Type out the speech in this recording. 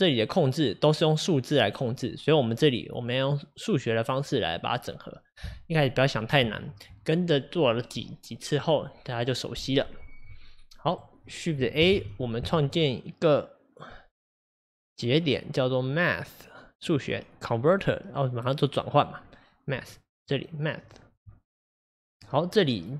这里的控制都是用数字来控制，所以我们这里要用数学的方式来把它整合。一开始不要想太难，跟着做了几次后，大家就熟悉了。好 ，Shift A， 我们创建一个节点叫做 Math 数学 Converter， 然后马上做转换嘛 ，Math 这里 Math。好，这里